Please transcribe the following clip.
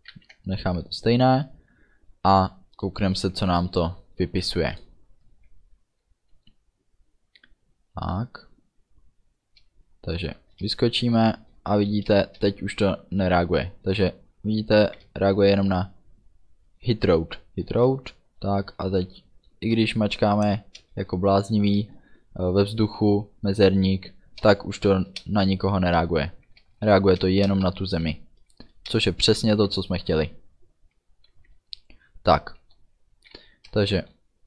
Necháme to stejné a koukneme se, co nám to vypisuje. Tak. Takže vyskočíme a vidíte, teď už to nereaguje. Takže vidíte, reaguje jenom na hit road. Tak a teď, i když mačkáme jako bláznivý ve vzduchu mezerník, tak už to na nikoho nereaguje. Reaguje to jenom na tu zemi. Což je přesně to, co jsme chtěli. Tak. Takže